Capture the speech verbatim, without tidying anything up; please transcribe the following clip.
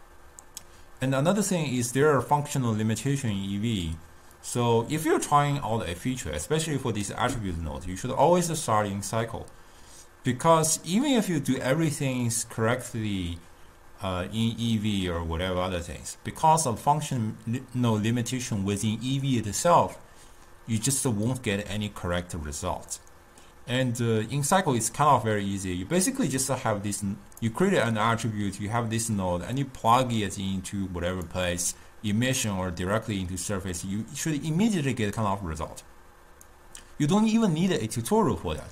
And another thing is there are functional limitations in E V. So if you're trying out a feature, especially for this attribute node, you should always start in cycle. Because even if you do everything correctly uh, in E V or whatever other things, because of functional limitation within E V itself, you just won't get any correct results. And uh, in cycle, it's kind of very easy. You basically just have this, you create an attribute, you have this node, and you plug it into whatever place, emission or directly into surface. You should immediately get kind of result. You don't even need a tutorial for that.